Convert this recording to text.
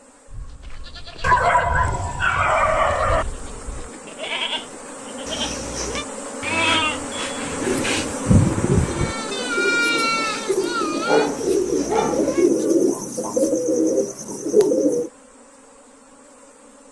(no speech)